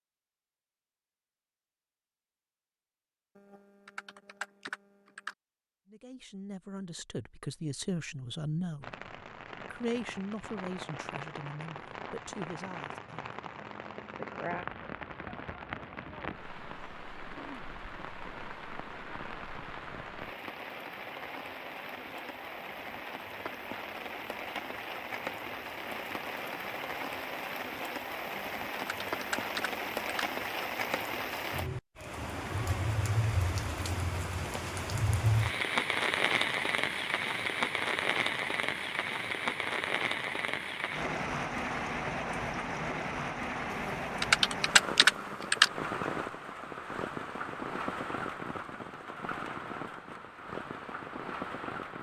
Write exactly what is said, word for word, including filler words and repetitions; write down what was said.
Negation never understood because the assertion was unknown. Creation not a raisin treasured in the memory, but to his eyes. The crack.